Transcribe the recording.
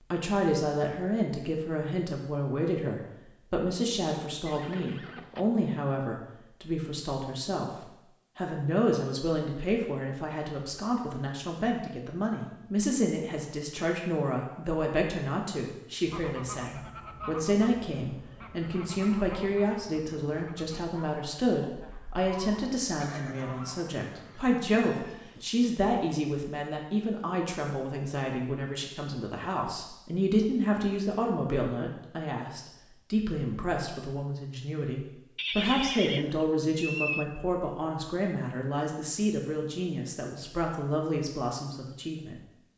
I tried as I let her in to give her a hint of what awaited her, but Mrs. Shadd forestalled me, only, however, to be forestalled herself. Heaven knows I was willing to pay for it if I had to abscond with the National Bank to get the money. "Mrs. Innitt has discharged Nora, though I begged her not to," she fairly said. Wednesday night came, and consumed by curiosity to learn just how the matter stood, I attempted to sound Henriette on the subject. "By Jove! she's that easy with men that even I tremble with anxiety whenever she comes into the house." "And you didn't have to use the automobile note?" I asked, deeply impressed with the woman's ingenuity. Perhaps hid in the dull residuum of my poor but honest gray matter lies the seed of real genius that will sprout the loveliest blossoms of achievement.